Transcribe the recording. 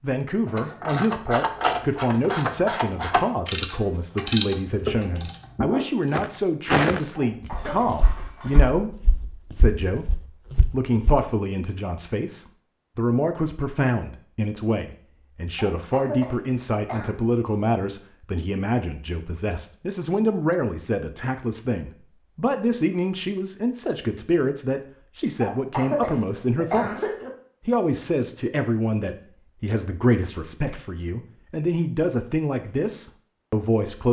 Vancouver, on his part, could form no conception of the cause of the coldness the two ladies had shown him. "I wish you were not so tremendously calm, you know," said Joe, looking thoughtfully into John's face. The remark was profound in its way, and showed a far deeper insight into political matters than he imagined Joe possessed. Mrs. Wyndham rarely said a tactless thing, but this evening she was in such good spirits that she said what came uppermost in her thoughts. "He always says to everyone that he has the greatest respect for you, and then he does a thing like this." Her voice close